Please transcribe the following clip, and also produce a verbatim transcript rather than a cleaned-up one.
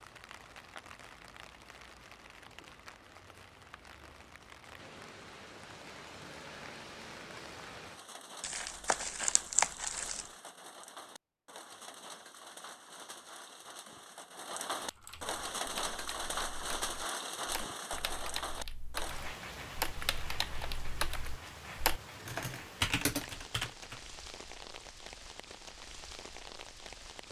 (no speech)